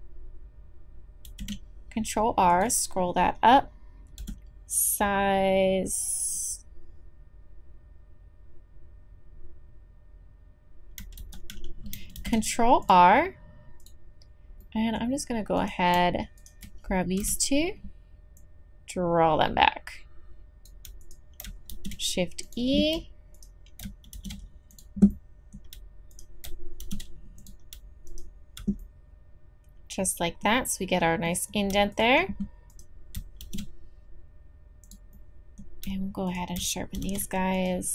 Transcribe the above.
Control R, scroll that up. Size 1. Control R. And I'm just going to go ahead, grab these two, draw them back. Shift E. Just like that, so we get our nice indent there. And we'll go ahead and sharpen these guys.